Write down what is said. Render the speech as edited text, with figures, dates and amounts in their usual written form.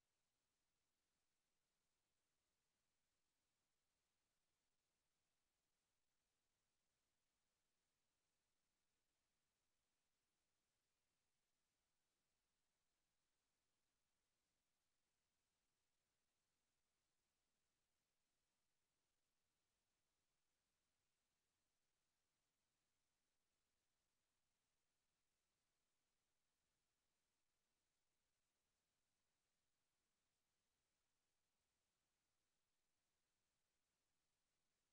(no speech)